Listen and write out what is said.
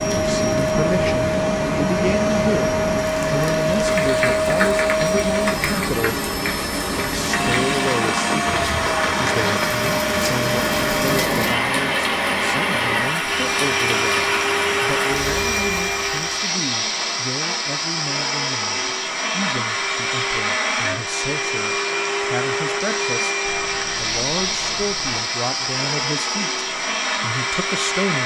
Receiving permission to begin the war, and when the messengers had almost undermined the capital, they stole away as secret as they had come, saying that they were providers, some of them on foot over the way, but wherever they might chance to be, there every man remained, even the emperor and his sorcerer. Having his breakfast, a large scorpion dropped down at his feet, and he took a stone